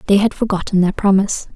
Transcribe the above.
They had forgotten their promise.